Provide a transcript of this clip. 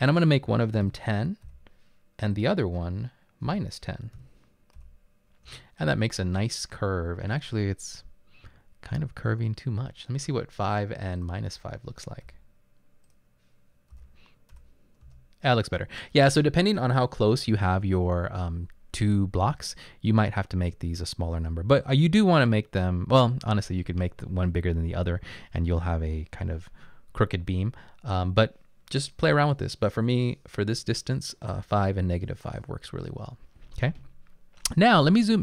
And I'm going to make one of them 10 and the other one minus 10. And that makes a nice curve. And actually it's kind of curving too much. Let me see what 5 and minus 5 looks like. That looks better. Yeah, so depending on how close you have your 2 blocks, you might have to make these a smaller number. But you do want to make them, well, honestly, you could make one bigger than the other and you'll have a kind of crooked beam. But just play around with this. But for me, for this distance, 5 and -5 works really well. Okay. Now let me zoom